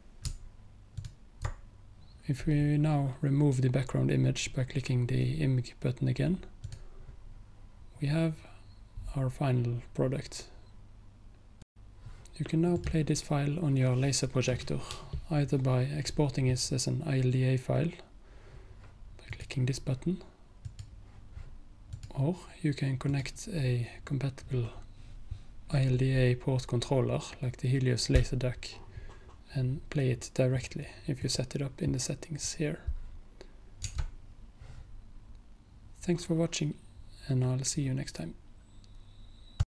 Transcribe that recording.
If we now remove the background image by clicking the image button again, we have our final product. You can now play this file on your laser projector, either by exporting it as an ILDA file by clicking this button, or you can connect a compatible ILDA port controller like the Helios LaserDuck and play it directly if you set it up in the settings here. Thanks for watching, and I'll see you next time.